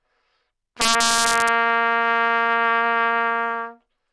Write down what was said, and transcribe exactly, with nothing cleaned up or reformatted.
(no speech)